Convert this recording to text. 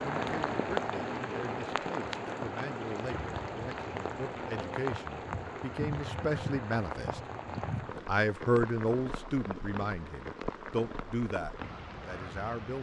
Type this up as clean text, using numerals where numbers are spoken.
The manual labor connected with book education became especially manifest. I have heard an old student remind him, "Don't do that. That is our building."